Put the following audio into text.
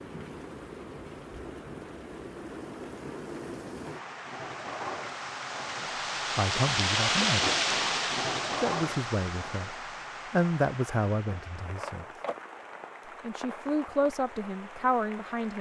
I can't do without magic. That was his way with her, and that was how I went into his service. And she flew close up to him, cowering behind him.